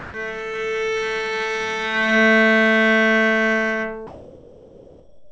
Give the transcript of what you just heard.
(no speech)